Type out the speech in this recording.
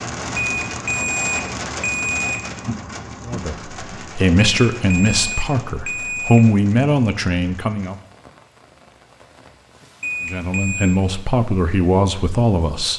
A Mr. and Miss Parker, whom we met on the train coming up. Gentleman, and most popular he was with all of us.